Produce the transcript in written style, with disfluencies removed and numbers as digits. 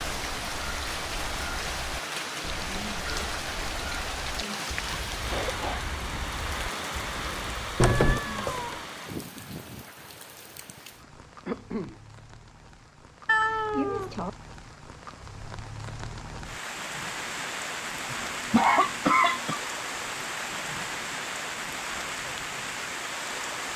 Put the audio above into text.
(no speech)